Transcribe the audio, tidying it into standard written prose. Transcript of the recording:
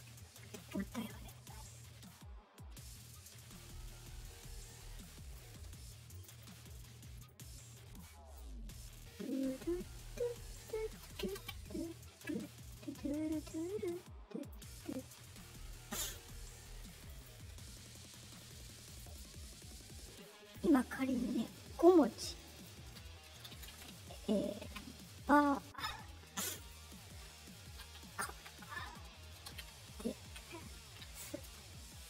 だよね。今仮にね、5文字ばかです